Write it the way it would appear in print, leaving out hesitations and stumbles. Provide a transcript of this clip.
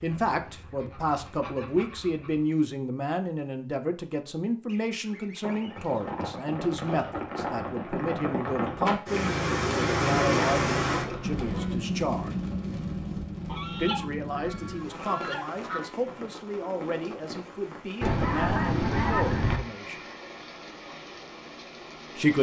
In fact, for the past couple of weeks he had been using the man in an endeavor to get some information concerning Torrance and his methods that would permit him to go to Compton and take the advantage of Jimmy's discharge. Vince realized that he was compromised as hopelessly already as he could be if the man had no information.